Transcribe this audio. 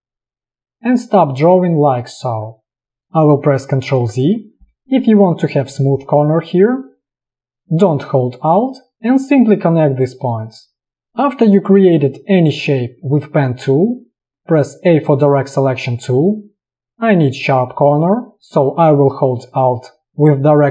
and stop drawing like so. I will press Ctrl Z. If you want to have smooth corner here, don't hold Alt and simply connect these points. After you created any shape with Pen tool, press A for Direct Selection tool. I need sharp corner, so I will hold Alt with Direct